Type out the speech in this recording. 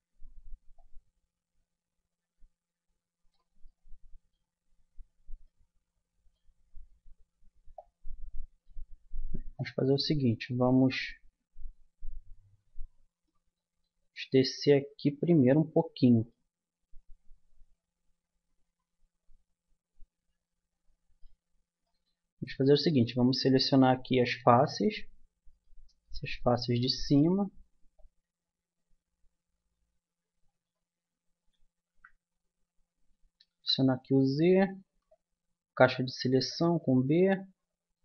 Vamos fazer o seguinte, vamos descer aqui primeiro um pouquinho. Vamos fazer o seguinte, vamos selecionar aqui as faces, essas faces de cima. Selecionar aqui o Z, caixa de seleção com B.